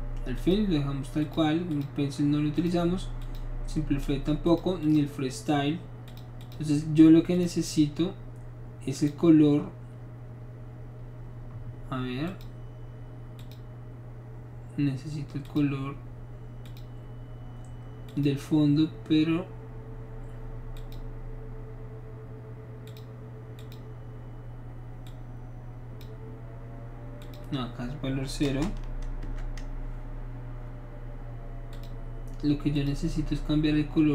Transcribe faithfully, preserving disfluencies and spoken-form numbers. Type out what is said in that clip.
al fin lo dejamos tal cual. Un pencil no lo utilizamos, simple fread tampoco, ni el freestyle. Entonces yo lo que necesito es el color, a ver, necesito el color del fondo, pero no, acá es valor cero. Lo que yo necesito es cambiar el color